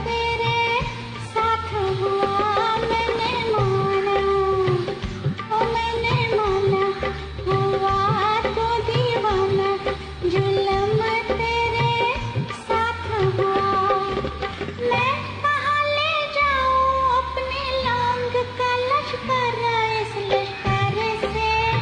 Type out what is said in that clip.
(no speech)